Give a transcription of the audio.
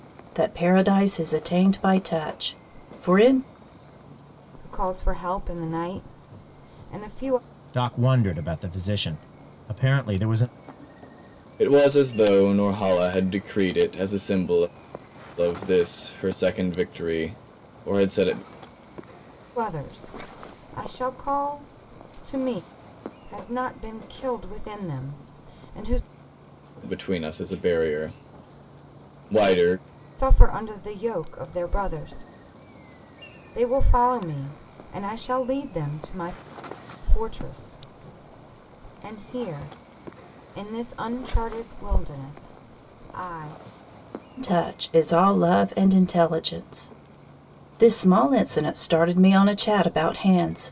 that paradise is attained by touch, for in calls for help in the night, and a few... Doc wondered about the physician. Apparently there was a... It was as though Norhala had decreed it as a symbol of this, her second victory, or had said it... Others, I shall call to me, has not been killed within them, and whose... Between us is a barrier. Wider. Suffer under the yoke of their brothers. They will follow me, and I shall lead them to my fortress. And here, in this uncharted wilderness, Touch is all love and intelligence. This small incident started me on a chat about hands,